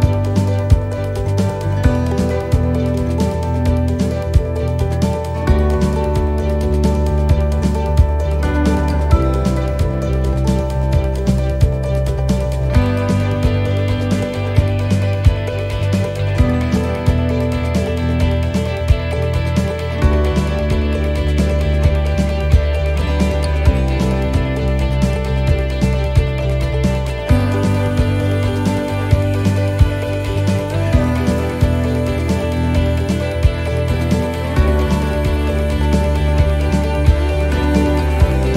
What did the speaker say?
(no speech)